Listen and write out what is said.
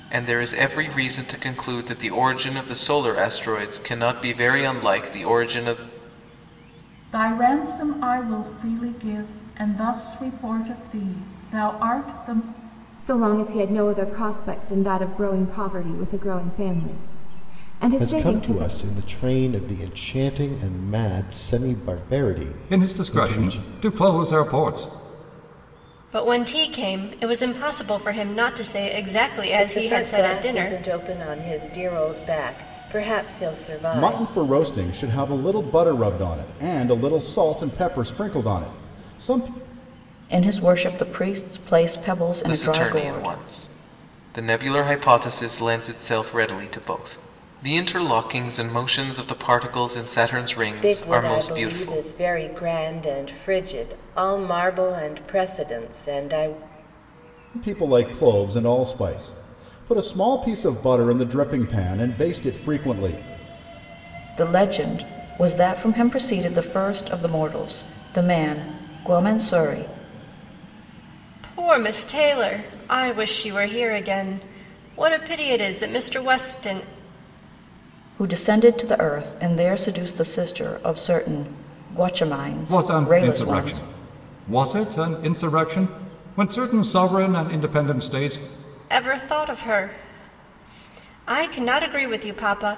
and there is every reason to conclude that the origin of the solar asteroids cannot be very unlike the origin of... Thy ransom I will freely give, and thus report of thee, thou art the... So long as he had no other prospect than that of growing poverty with a growing family. And his has come to us in the train of the enchanting and mad semi-barbarity in his discretion to close our ports. But when tea came, it was impossible for him not to say exactly as he had said at dinner. If the isn't open on his dear old back, perhaps he'll survive. Mutton for roasting should have a little butter rubbed on it, and a little salt and pepper sprinkled on it. In his worship, the priests placed pebbles in a dry gourd. The nebular hypothesis lends itself readily to both. The interlockings and motions of the particles in Saturn's rings are most beautiful. Bigwood, I believe, is very grand and frigid, all marble and precedence, and People like cloves and allspice. Put a small piece of butter in the dripping pan and baste it frequently. The legend was that from him proceeded the first of the mortals, the man, Gwilmansuri. Poor Miss Taylor! I wish she were here again. What a pity it is that Mr. Weston... who descended to the earth and there seduced the sister of certain Guachimines, was an insurrection. Was it an insurrection when certain sovereign and independent states ever thought of her? I cannot agree with you, Papa.